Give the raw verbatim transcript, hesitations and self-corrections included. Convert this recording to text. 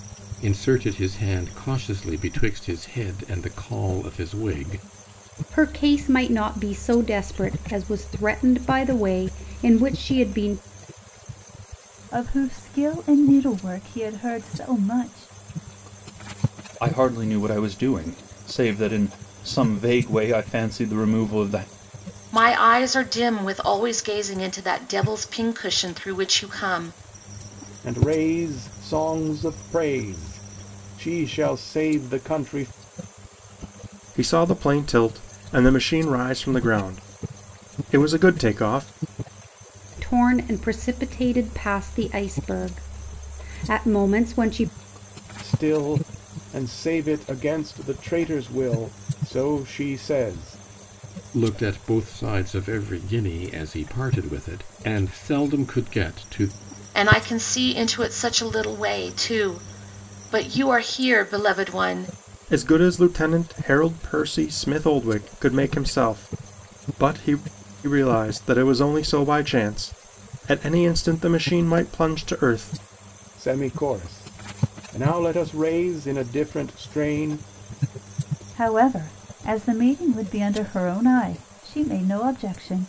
inserted his hand cautiously betwixt his head and the caul of his wig. Her case might not be so desperate as was threatened by the way in which she had been, of whose skill in needlework he had heard so much. I hardly knew what I was doing, save that in some vague way I fancied the removal of that. My eyes are dim with always gazing into that devil's pincushion through which you come. And raise songs of praise. She shall save the country. He saw the plane tilt and the machine rise from the ground. It was a good takeoff. Torn and precipitated past the iceberg. At moments when she still and save it against the traitor's will, so she says. Looked at both sides of every guinea as he parted with it, and seldom could get to. And I can see into it such a little way, too. But you are here, beloved one. As good as Lieutenant Harold Percy Smith Oldwick could make himself. But he, he realized that it was only so by chance. At any instant the machine might plunge to earth. Semi-chorus. And now let us raise in a different strain. However, as the meeting would be under her own eye, she made no objection.